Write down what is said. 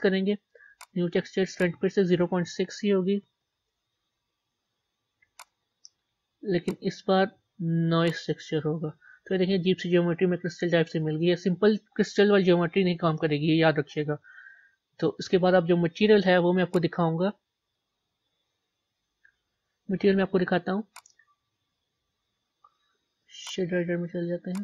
करेंगे। New text state front page से 0.6 ही होगी, लेकिन इस बार नॉइस टेक्सचर होगा। तो देखिए अजीब सी ज्योमेट्री में क्रिस्टल टाइप से मिल गई है। सिंपल क्रिस्टल वाली ज्योमेट्री नहीं काम करेगी, ये याद रखिएगा। तो इसके बाद अब जो मटेरियल है वो मैं आपको दिखाऊंगा। मटेरियल में आपको दिखाता हूँ, शेड राइटर में चल जाते हैं।